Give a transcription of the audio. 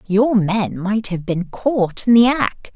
your men might have been caught in the act.